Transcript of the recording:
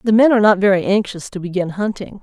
The men are not very anxious to begin hunting.